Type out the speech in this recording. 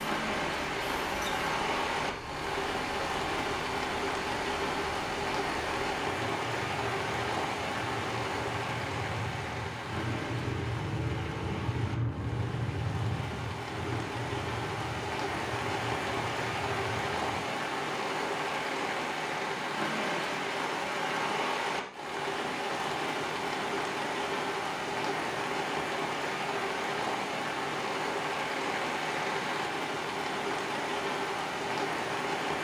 (no speech)